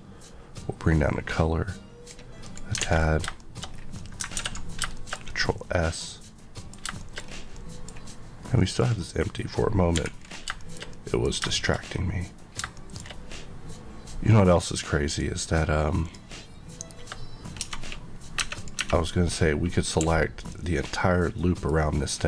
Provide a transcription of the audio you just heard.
We'll bring down the color a tad. Control S. And we still have this empty for a moment. It was distracting me. You know what else is crazy is that I was going to say we could select the entire loop around this thing.